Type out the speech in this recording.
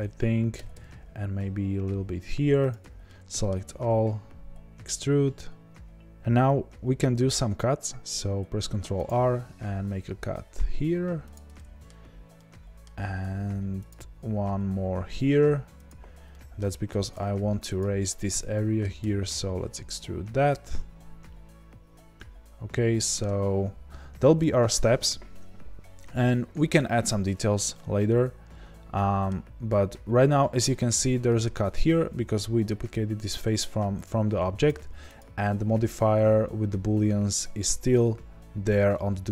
I think, and maybe a little bit here. Select all, extrude, and now we can do some cuts. So press Ctrl R and make a cut here, and one more here. That's because I want to raise this area here, so let's extrude that. Okay, so there'll be our steps, and we can add some details later. But right now, as you can see, there's a cut here because we duplicated this face from the object, and the modifier with the booleans is still there on the